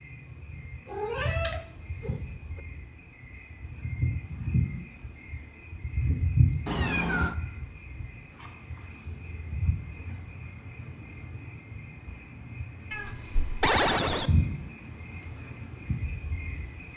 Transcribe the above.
(no speech)